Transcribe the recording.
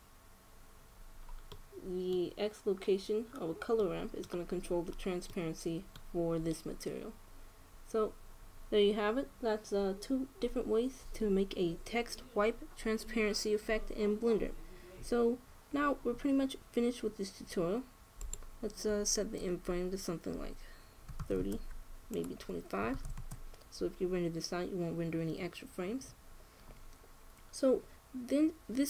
The X location of a color ramp is going to control the transparency for this material. So there you have it. That's 2 different ways to make a text wipe transparency effect in Blender. So now we're pretty much finished with this tutorial. Let's set the in frame to something like 30, maybe 25. So if you render this out, you won't render any extra frames. So then this